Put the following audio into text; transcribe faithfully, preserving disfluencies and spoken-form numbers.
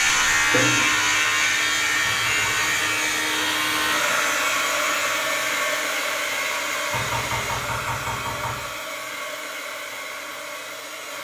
(no speech)